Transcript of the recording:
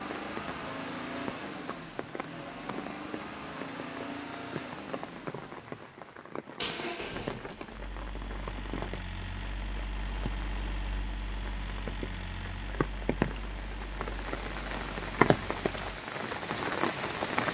(no speech)